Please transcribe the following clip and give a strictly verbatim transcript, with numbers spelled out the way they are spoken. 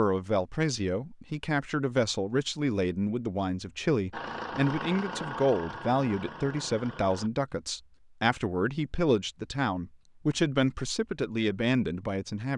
of Valparaiso, he captured a vessel richly laden with the wines of Chile, and with ingots of gold valued at thirty-seven thousand ducats. Afterward he pillaged the town, which had been precipitately abandoned by its inhabitants.